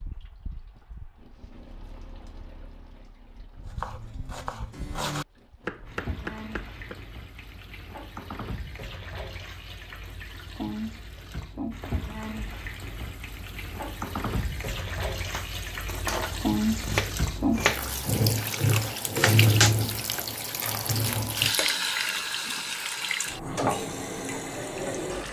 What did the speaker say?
(no speech)